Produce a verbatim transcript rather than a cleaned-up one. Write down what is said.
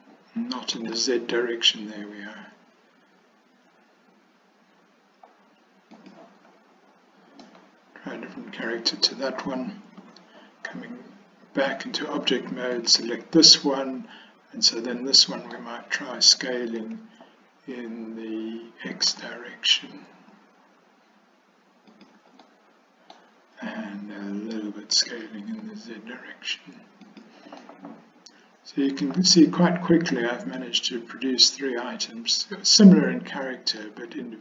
not in the Z direction. There we are. Try a different character to that one. Coming back into object mode, select this one, and so then this one we might try scaling in the X direction. And a little bit scaling in the Z direction. So you can see quite quickly I've managed to produce three items, similar in character but individual.